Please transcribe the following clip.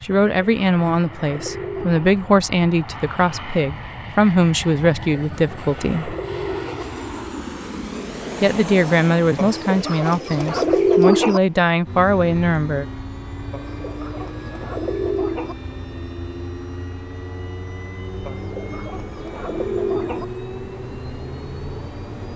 She rode every animal on the place, from the big horse Andy to the cross pig, from whom she was rescued with difficulty. Yet the dear grandmother was most kind to me in all things, and when she lay dying far away in Nuremberg,